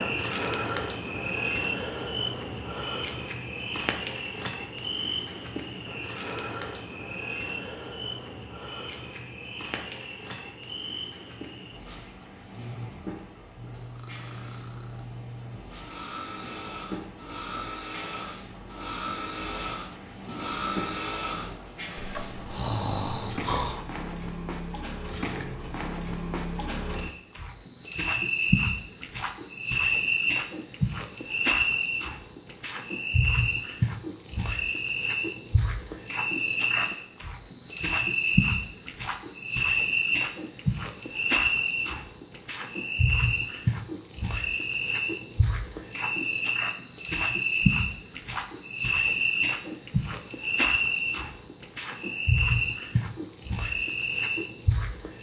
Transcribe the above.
(no speech)